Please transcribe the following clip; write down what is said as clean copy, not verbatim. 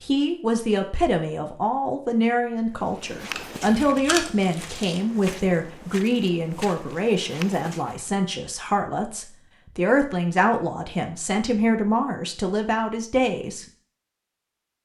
He was the epitome of all Venerian culture, until the Earthmen came with their greedy incorporations and licentious harlots. The Earthlings outlawed him, sent him here to Mars to live out his days.